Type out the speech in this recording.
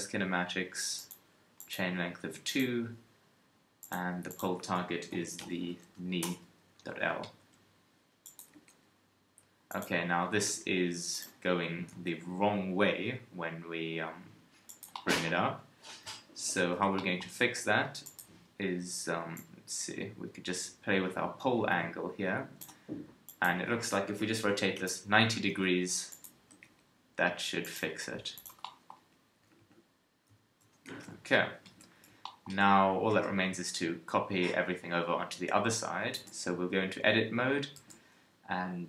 kinematics, chain length of 2, and the pole target is the knee.L. Okay, now this is going the wrong way when we bring it up. So how we're going to fix that is, let's see, we could just play with our pole angle here. And it looks like if we just rotate this 90 degrees, that should fix it. Okay. Now all that remains is to copy everything over onto the other side. So we'll go into edit mode and